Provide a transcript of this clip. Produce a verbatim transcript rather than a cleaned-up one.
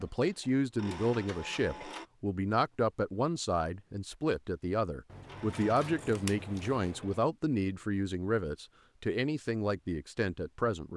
The plates used in the building of a ship will be knocked up at one side and split at the other, with the object of making joints without the need for using rivets to anything like the extent at present